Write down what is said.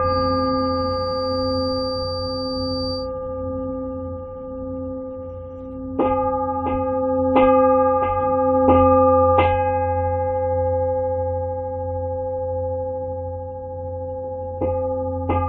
(no speech)